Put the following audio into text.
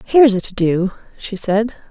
"Here's a to-do," she said.